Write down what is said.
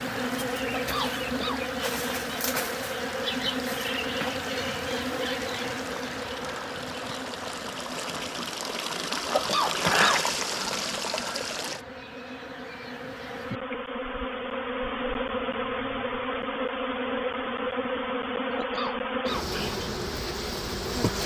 (no speech)